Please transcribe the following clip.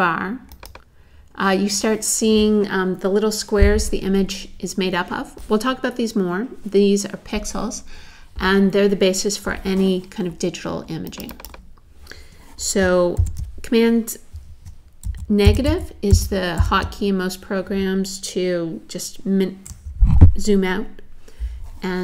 bar, you start seeing the little squares the image is made up of. We'll talk about these more. These are pixels, and they're the basis for any kind of digital imaging. So Command negative is the hotkey in most programs to just zoom out.